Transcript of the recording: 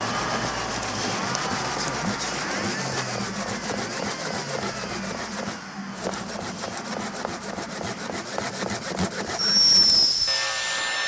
(no speech)